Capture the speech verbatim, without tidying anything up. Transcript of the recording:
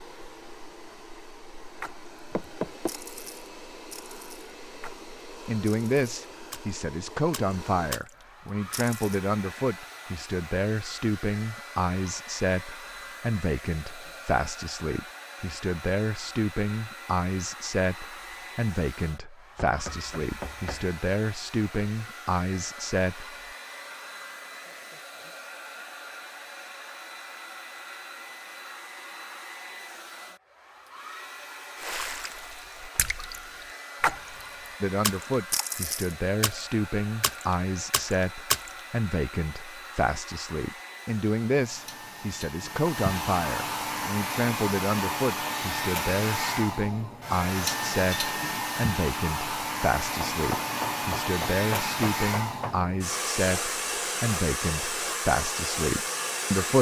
In doing this, he set his coat on fire. When he trampled it underfoot, he stood there, stooping, eyes set, and vacant, fast asleep. He stood there, stooping, eyes set, and vacant, fast asleep. He stood there, stooping, eyes set. It underfoot, he stood there, stooping, eyes set, and vacant, fast asleep. In doing this, he set his coat on fire. When he trampled it underfoot, he stood there, stooping, eyes set, and vacant, fast asleep. He stood there, stooping, eyes set, and vacant, fast asleep. Underfoot.